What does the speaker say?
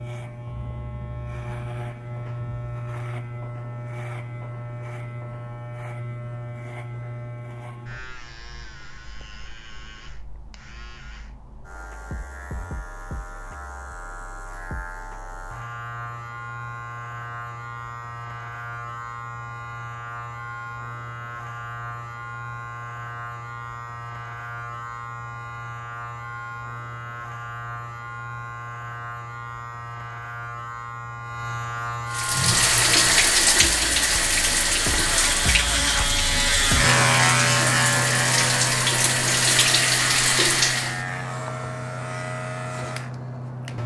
(no speech)